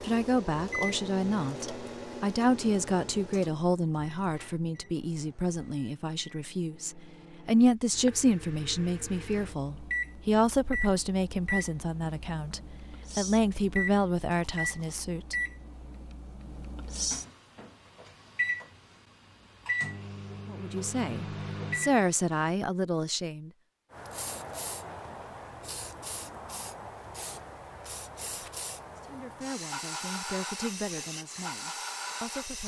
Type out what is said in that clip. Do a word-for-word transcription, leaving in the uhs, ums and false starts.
Should I go back, or should I not? I doubt he has got too great a hold in my heart for me to be easy presently if I should refuse. And yet this gypsy information makes me fearful. He also proposed to make him presents on that account. At length he prevailed with Aretas in his suit. What would you say? Sir, said I, a little ashamed. Tender fair ones, I think, bear fatigue better than us men. Also